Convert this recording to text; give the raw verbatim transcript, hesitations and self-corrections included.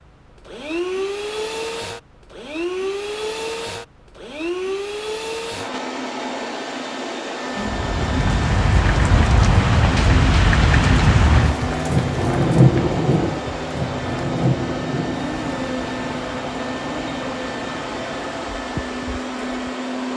(no speech)